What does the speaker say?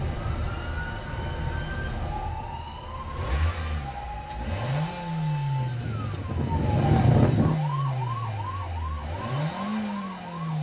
(no speech)